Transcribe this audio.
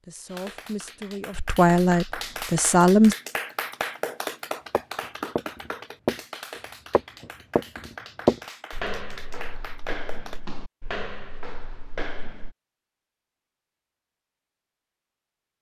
The soft mystery of twilight, the solemn